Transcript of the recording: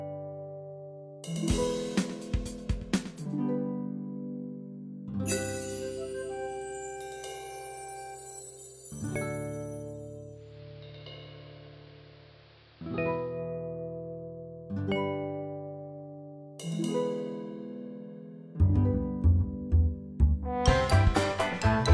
(no speech)